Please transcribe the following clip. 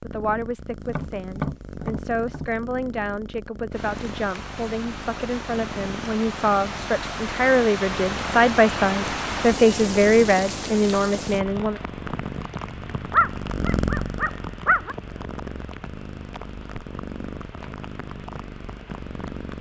but the water was thick with sand, and so, scrambling down, Jacob was about to jump, holding his bucket in front of him, when he saw, stretched entirely rigid, side by side, their faces very red, an enormous man and woman.